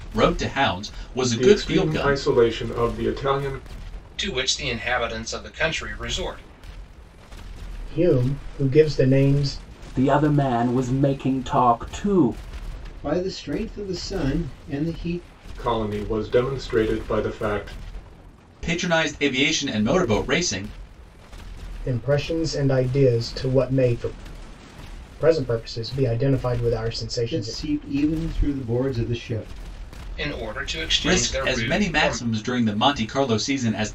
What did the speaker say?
Road to Hounds was a good field gun. The isolation of the Italian, to which the inhabitants of the country resort. Hume, who gives the names, the other man was making talk too. By the strength of the sun and the heat. Colony was demonstrated by the fact. Patronized aviation and motorboat racing. Impressions and ideas to what may, for present purposes, be identified with our sensations. It seeped even through the boards of the ship. In order to exchange risk as many maxims during the Monte Carlo season as